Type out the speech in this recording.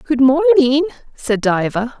"Good morning," said Diva.